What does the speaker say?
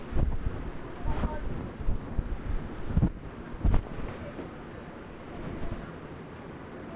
(no speech)